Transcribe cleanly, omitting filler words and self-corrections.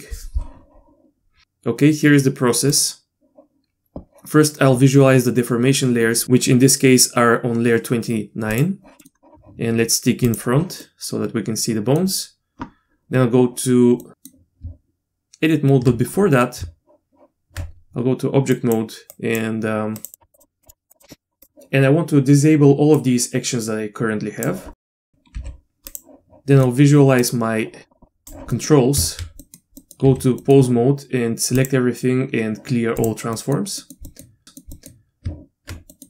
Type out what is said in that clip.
Okay, here is the process. First, I'll visualize the deformation layers, which in this case are on layer 29. And let's stick in front so that we can see the bones. Then I'll go to edit mode, but before that, I'll go to object mode and I want to disable all of these actions that I currently have. Then I'll visualize my controls, go to pose mode and select everything and clear all transforms.